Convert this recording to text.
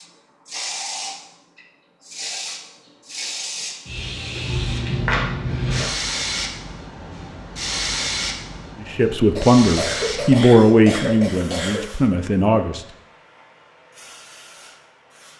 Ships with plunder, he bore away to England and reached Plymouth in August.